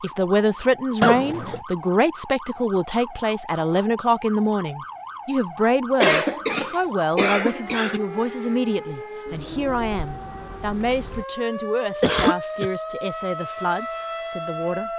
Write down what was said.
If the weather threatens rain, the great spectacle will take place at 11 o'clock in the morning. You have brayed well, so well that I recognised your voices immediately, and here I am." "Thou mayst return to earth if thou fearest to essay the flood," said the Warder.